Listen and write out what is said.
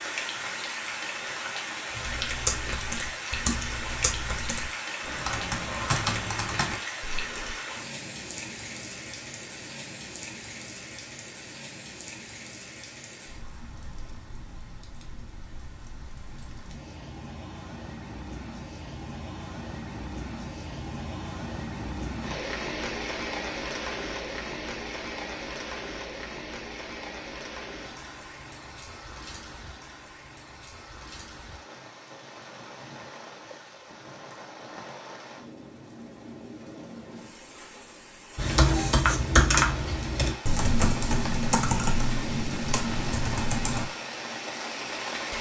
(no speech)